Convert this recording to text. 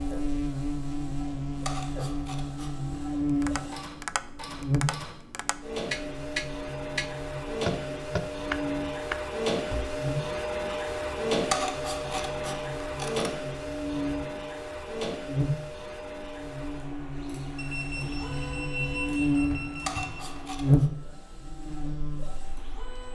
(no speech)